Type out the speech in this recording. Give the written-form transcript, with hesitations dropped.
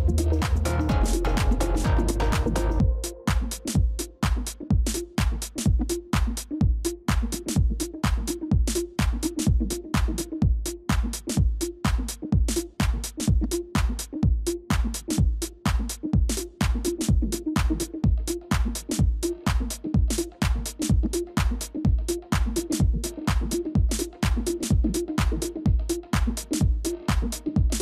(no speech)